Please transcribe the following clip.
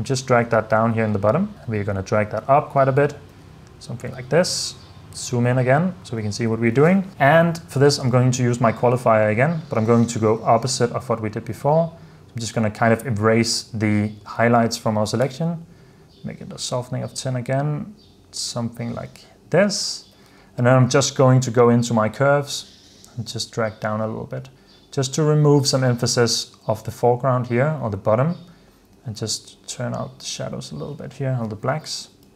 Just drag that down here in the bottom. We're going to drag that up quite a bit, something like this. Zoom in again so we can see what we're doing. And for this, I'm going to use my qualifier again, but I'm going to go opposite of what we did before. I'm just going to kind of erase the highlights from our selection. Make it a softening of 10 again, something like this. And then I'm just going to go into my curves and just drag down a little bit, just to remove some emphasis of the foreground here, or the bottom, and just turn out the shadows a little bit here, or the blacks.